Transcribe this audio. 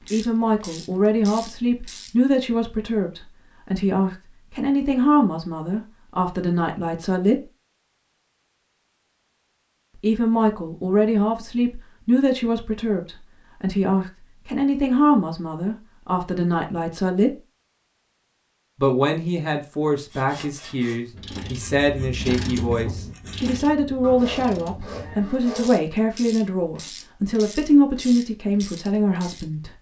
Even Michael, already half asleep, knew that she was perturbed, and he asked, "Can anything harm us, mother, after the night lights are lit?" Even Michael, already half asleep, knew that she was perturbed, and he asked, "Can anything harm us, mother, after the night lights are lit?" But when he had forced back his tears, he said in a shaky voice, She decided to roll the shadow up and put it away carefully in a drawer, until a fitting opportunity came for telling her husband.